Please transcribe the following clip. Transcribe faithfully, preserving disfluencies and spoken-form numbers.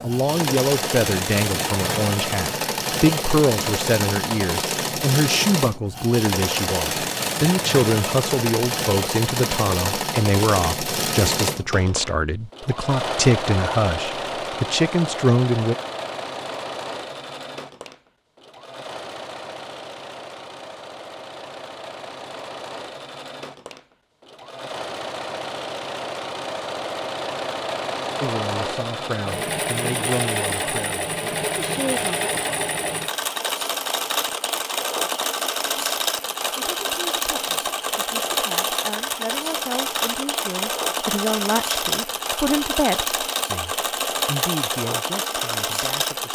A long yellow feather dangled from her orange hat. Big pearls were set in her ears, and her shoe buckles glittered as she walked. Then the children hustled the old folks into the tonneau, and they were off, just as the train started. The clock ticked in a hush. The chickens droned and whipped. On the soft ground, and they groaned on the prairie. With his own latchkey, put him to bed. Indeed, he had just time to dash at the